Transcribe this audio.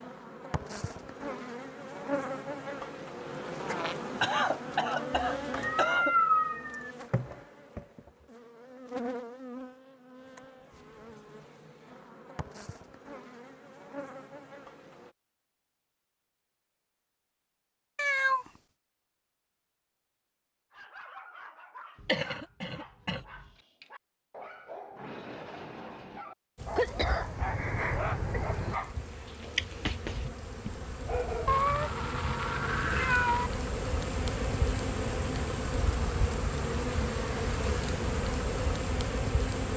(no speech)